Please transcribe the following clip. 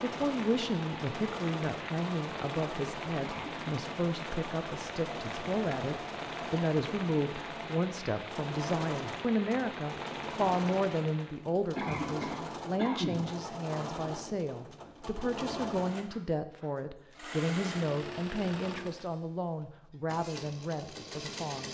If one wishing the hickory nut hanging above his head must first pick up a stick to throw at it, the nut is removed one step from desire. In America, far more than in the older countries, land changes hands by sale, the purchaser going into debt for it, getting his note, and paying interest on the loan rather than rent for the farm.